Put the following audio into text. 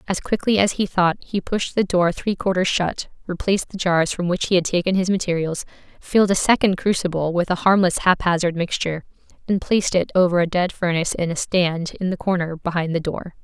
As quickly as he thought, he pushed the door 3/4 shut, replaced the jars from which he had taken his materials, filled a second crucible with a harmless haphazard mixture, and placed it over a dead furnace in a stand in the corner behind the door.